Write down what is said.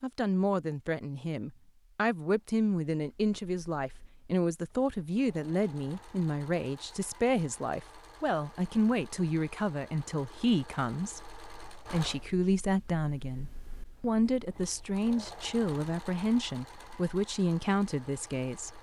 I've done more than threaten him. I've whipped him within an inch of his life, and it was the thought of you that led me, in my rage, to spare his life. Well, I can wait till you recover until he comes. And she coolly sat down again. Wondered at the strange chill of apprehension with which she encountered this gaze.